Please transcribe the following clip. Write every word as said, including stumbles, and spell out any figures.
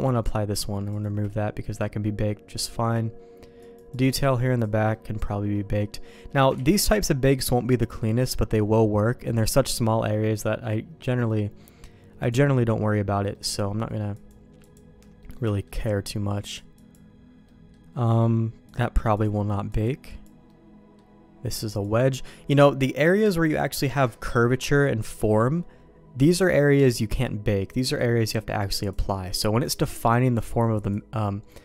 I want to apply this one. I want to remove that because that can be baked just fine. Detail here in the back can probably be baked. Now, these types of bakes won't be the cleanest, but they will work, and they're such small areas that I generally, I generally don't worry about it, so I'm not gonna really care too much. Um, that probably will not bake. This is a wedge. You know, the areas where you actually have curvature and form, these are areas you can't bake. These are areas you have to actually apply. So when it's defining the form of the um,